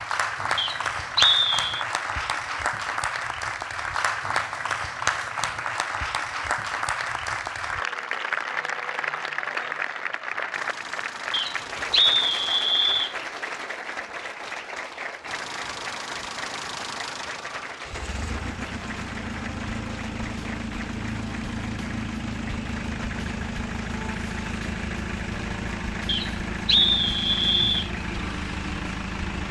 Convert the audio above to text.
(no speech)